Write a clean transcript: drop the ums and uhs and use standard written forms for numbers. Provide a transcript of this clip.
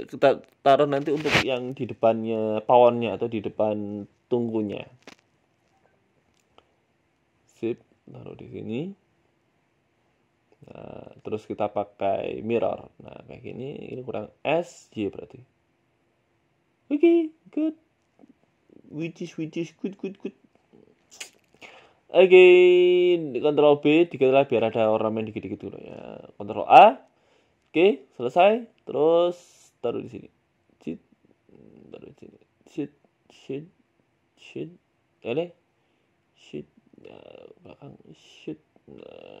kita taruh nanti untuk yang di depannya pawonnya atau di depan tungkunya. Sip, taruh di sini. Nah, terus kita pakai mirror. Nah, kayak gini, ini kurang SY berarti. Oke, good. Which is good. Oke, Ctrl B dikit lah biar ada ornamen dikit-dikit dulu ya. Ctrl A. Oke, selesai. Terus taruh di sini. Taruh di sini. Sheet. Ini. Sheet. Belakang sheet.